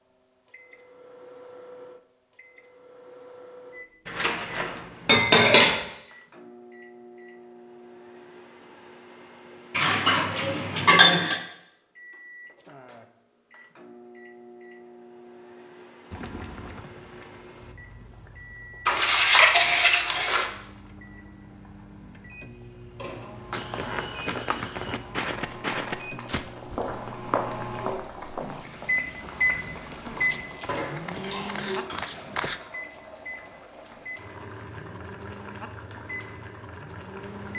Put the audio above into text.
(no speech)